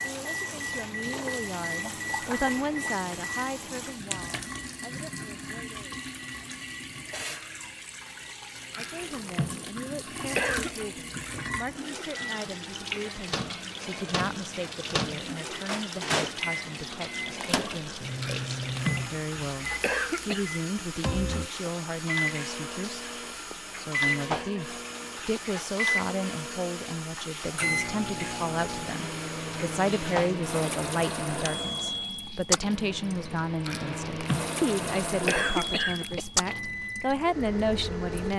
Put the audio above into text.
We were looking into a mean little yard, with on one side a high curving wall, evidently of great age. I gave him this, and he looked carefully through them, marking certain items with a blue pencil. He could not mistake the figure, and a turning of the head caused him to catch a distinct glimpse of the face. Very well. He resumed with the ancient chill hardening of his features. So then let it be. Dick was so sodden and cold and wretched that he was tempted to call out to them. The sight of Harry was like a light in the darkness, but the temptation was gone in an instant. Indeed, I said with a proper tone of respect, though I hadn't a notion what he meant.